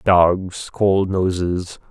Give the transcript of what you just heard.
dogs, cold noses,